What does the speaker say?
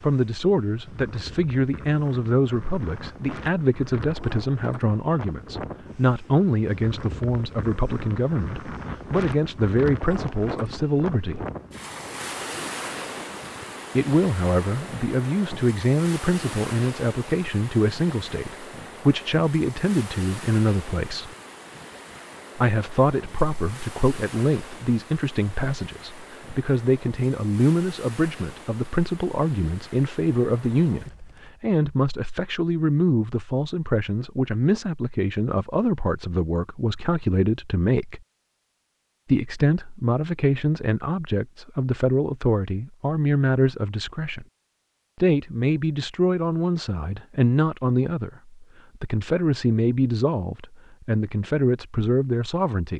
From the disorders that disfigure the annals of those republics, the advocates of despotism have drawn arguments, not only against the forms of republican government, but against the very principles of civil liberty. It will, however, be of use to examine the principle in its application to a single state, which shall be attended to in another place. I have thought it proper to quote at length these interesting passages, because they contain a luminous abridgment of the principal arguments in favor of the Union, and must effectually remove the false impressions which a misapplication of other parts of the work was calculated to make. The extent, modifications, and objects of the federal authority are mere matters of discretion. State may be destroyed on one side and not on the other. The Confederacy may be dissolved, and the Confederates preserve their sovereignty.